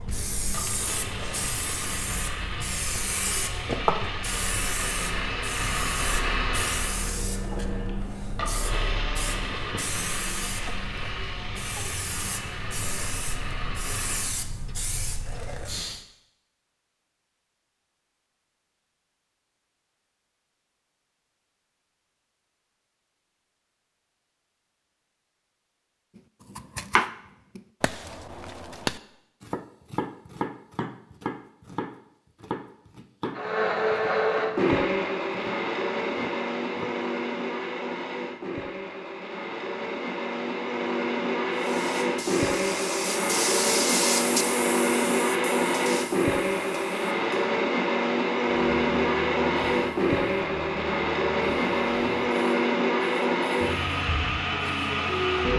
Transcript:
(no speech)